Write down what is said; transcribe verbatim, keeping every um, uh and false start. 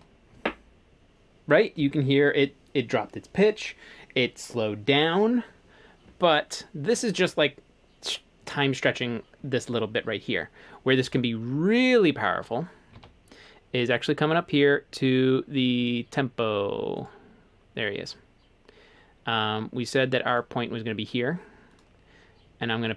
right? You can hear it, it dropped its pitch, it slowed down, but this is just like time stretching this little bit right here. Where this can be really powerful is actually coming up here to the tempo. There he is. Um, we said that our point was going to be here, and I'm going to